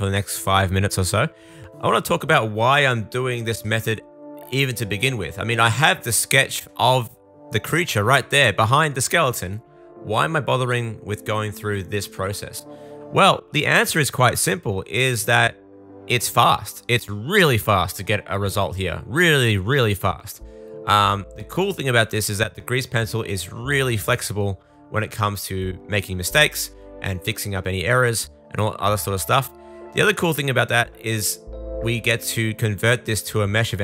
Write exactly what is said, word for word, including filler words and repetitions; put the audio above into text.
for the next five minutes or so, I want to talk about why I'm doing this method even to begin with. I mean, I have the sketch of the creature right there behind the skeleton. Why am I bothering with going through this process? Well, the answer is quite simple, is that it's fast. It's really fast to get a result here. Really, really fast. Um, the cool thing about this is that the grease pencil is really flexible when it comes to making mistakes and fixing up any errors and all other sort of stuff. The other cool thing about that is we get to convert this to a mesh event.